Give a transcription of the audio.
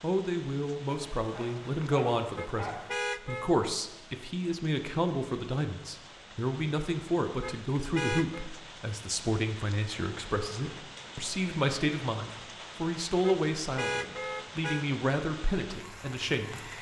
Oh, they will, most probably, let him go on for the present. But of course, if he is made accountable for the diamonds, there will be nothing for it but to go through the hoop, as the sporting financier expresses it. Perceived my state of mind, for he stole away silently, leaving me rather penitent and ashamed.